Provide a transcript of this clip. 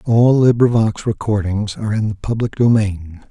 All LibriVox recordings are in the public domain.